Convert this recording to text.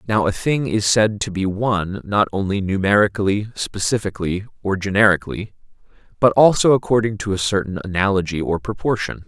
Now, a thing is said to be one not only numerically, specifically, or generically, but also according to a certain analogy or proportion.